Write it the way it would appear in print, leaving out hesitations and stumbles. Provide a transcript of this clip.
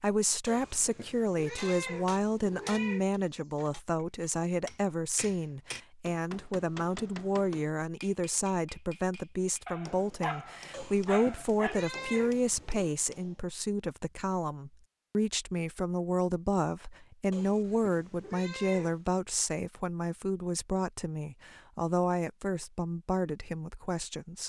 I was strapped securely to as wild and unmanageable a thoat as I had ever seen, and, with a mounted warrior on either side to prevent the beast from bolting, we rode forth at a furious pace in pursuit of the column. It reached me from the world above, and no word would my jailer vouchsafe when my food was brought to me, although I at first bombarded him with questions.